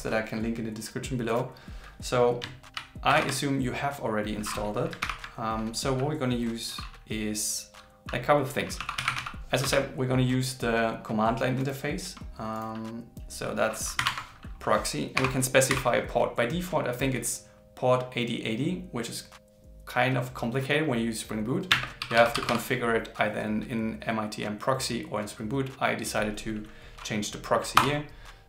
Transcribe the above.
that I can link in the description below. So I assume you have already installed it. So what we're going to use is a couple of things. As I said, we're going to use the command line interface. So that's proxy, and we can specify a port. By default, I think it's port 8080, which is kind of complicated when you use Spring Boot. You have to configure it either in MITM proxy or in Spring Boot. I decided to change the proxy here.